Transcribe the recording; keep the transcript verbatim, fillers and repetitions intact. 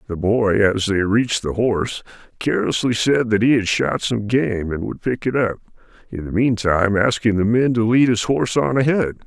The boy, as they reached the horse, carelessly said that he had shot some game and would pick it up, in the meantime asking the men to lead his horse on ahead.